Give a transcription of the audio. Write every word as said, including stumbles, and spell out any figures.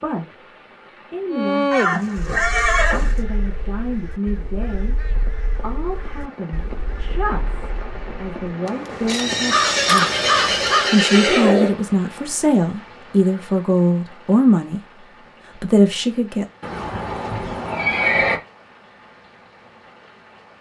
But in the afternoon, after they had dined at midday, all happened just as the white bear had said. And she replied that it was not for sale, either for gold or money, but that if she could get